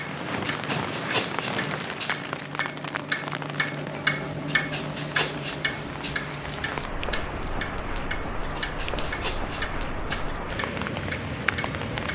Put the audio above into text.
(no speech)